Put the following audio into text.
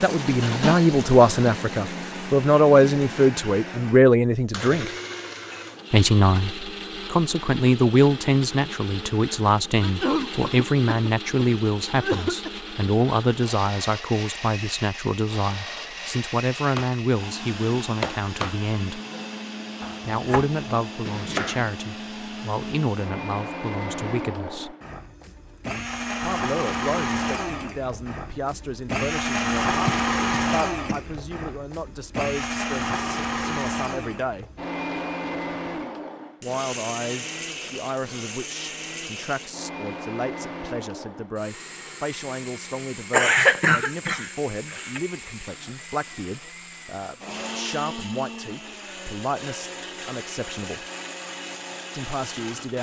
That would be invaluable to us in Africa, who have not always any food to eat and rarely anything to drink. 89. Consequently, the will tends naturally to its last end, for every man naturally wills happiness, and all other desires are caused by this natural desire, since whatever a man wills, he wills on account of the end. Now ordinate love belongs to charity, while inordinate love belongs to wickedness. Lord, Lauren spent 50,000 piastres in furnishings in your apartment, but I presume that you're not disposed to spend a similar sum every day. Wild eyes, the irises of which contracts or dilates at pleasure, said Debray. Facial angle strongly developed, magnificent forehead, livid complexion, black beard, sharp and white teeth, politeness unexceptionable. In past years, did